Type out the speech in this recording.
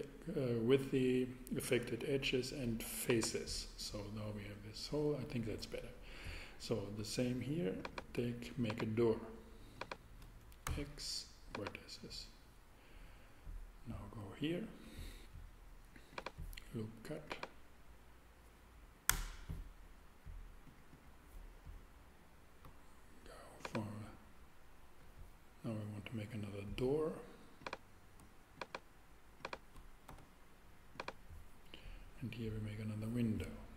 with the affected edges and faces. So now we have this hole. I think that's better. So the same here. Make a door. X vertices. Now go here. Loop cut. Now we want to make another door. And here we make another window.